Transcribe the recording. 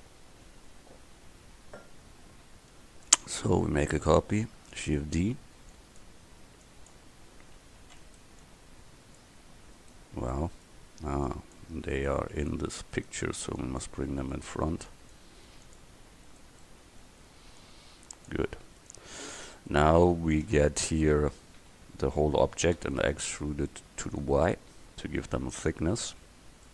So we make a copy, Shift D. Well, they are in this picture, so we must bring them in front. Good. Now we get here the whole object and extrude it to the Y to give them a thickness.